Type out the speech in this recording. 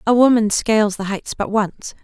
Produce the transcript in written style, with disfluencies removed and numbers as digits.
A woman scales the heights but once,